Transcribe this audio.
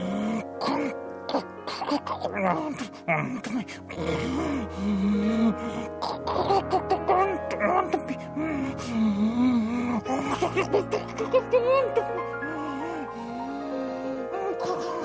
(no speech)